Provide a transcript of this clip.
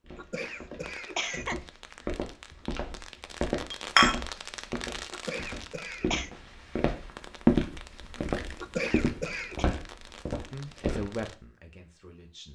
As a weapon against religion.